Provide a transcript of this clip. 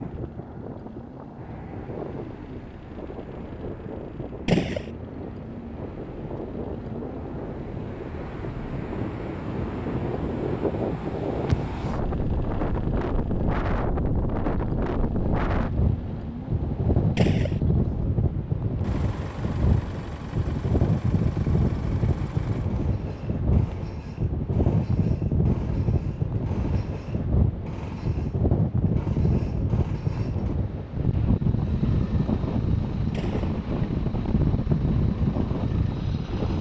(no speech)